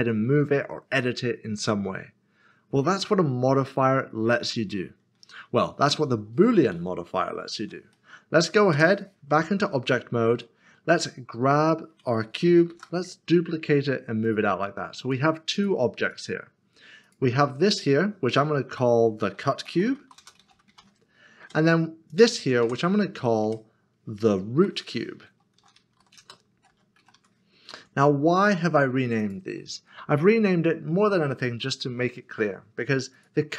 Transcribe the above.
and move it or edit it in some way. Well, that's what a modifier lets you do. Well, that's what the Boolean modifier lets you do. Let's go ahead, back into object mode. Let's grab our cube, let's duplicate it and move it out like that. So we have two objects here. We have this here, which I'm going to call the cut cube. And then this here, which I'm going to call the root cube. Now, why have I renamed these? I've renamed it more than anything just to make it clear, because the